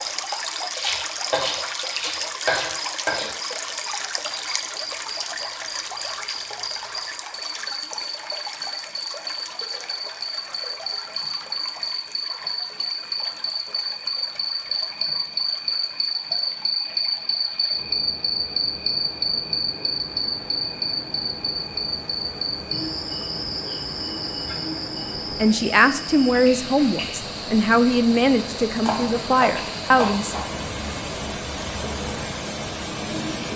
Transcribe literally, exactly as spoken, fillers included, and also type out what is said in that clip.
And she asked him where his home was, and how he had managed to come through the fire without incident.